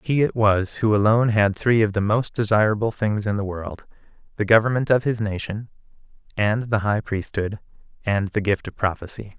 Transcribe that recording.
He it was who alone had 3 of the most desirable things in the world, the government of his nation, and the high priesthood, and the gift of prophecy.